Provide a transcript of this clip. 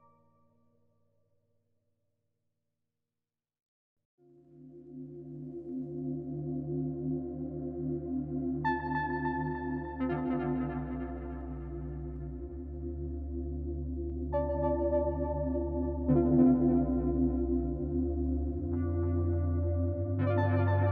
(no speech)